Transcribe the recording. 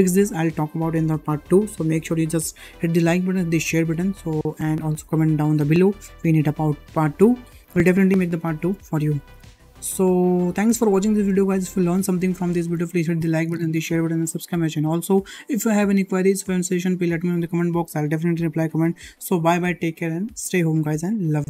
this I'll talk about in the part 2. So make sure you just hit the like button, the share button, and also comment down the below we need about part 2. We'll definitely make the part 2 for you. So thanks for watching this video, guys. If you learned something from this video, please hit the like button, the share button, and subscribe my channel. Also, if you have any queries for session, please let me know in the comment box. I'll definitely reply comment. So bye bye, take care and stay home, guys, and love you.